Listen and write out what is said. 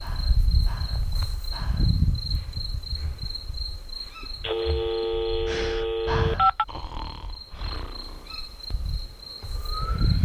(no speech)